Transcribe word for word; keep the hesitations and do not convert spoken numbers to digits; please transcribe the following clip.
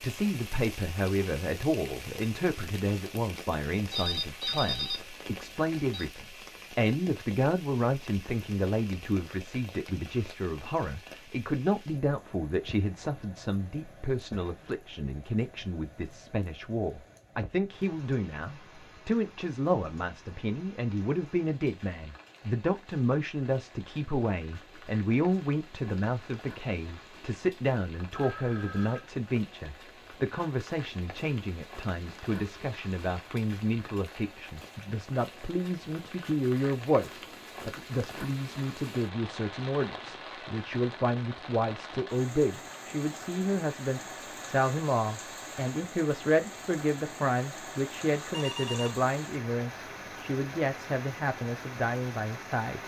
To see the paper, however, at all, interpreted as it was by her ensigns of triumph, explained everything. And if the guard were right in thinking the lady to have received it with a gesture of horror, it could not be doubtful that she had suffered some deep personal affliction in connection with this Spanish war. "I think he will do now. Two inches lower, Master Penny, and he would have been a dead man." The doctor motioned us to keep away, and we all went to the mouth of the cave to sit down and talk over the night's adventure, the conversation changing at times to a discussion of our friend's mental affection. "It does not please me to hear your voice, but it does please me to give you certain orders, which you will find it wise to obey." She would see her husband, tell him all, and if he was ready to forgive the crime which she had committed in her blind ignorance, she would yet have the happiness of dying by his side.